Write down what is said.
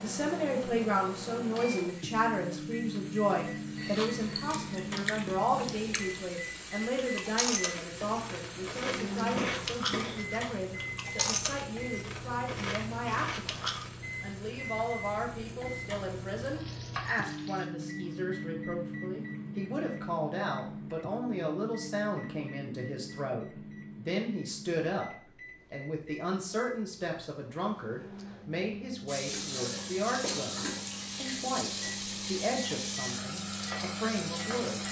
The seminary playground was so noisy with chatter and screams of joy that it was impossible to remember all the games we played, and later the dining room and the golf links were so surprising and so beautifully decorated that the sight nearly deprived me of my appetite. "And leave all of our people still in prison?" asked one of the Skeezers reproachfully. He would have called out, but only a little sound came into his throat. Then he stood up, and with the uncertain steps of a drunkard, made his way towards the archway. In white, the edge of something, a frame of wood.